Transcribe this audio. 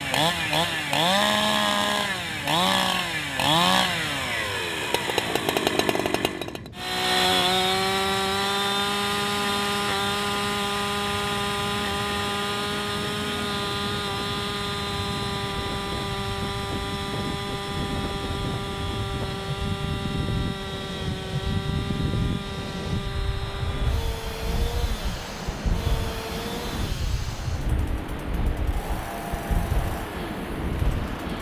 (no speech)